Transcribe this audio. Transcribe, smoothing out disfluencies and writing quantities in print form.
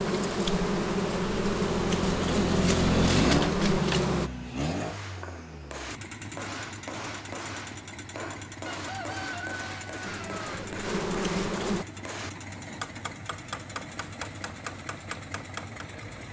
(no speech)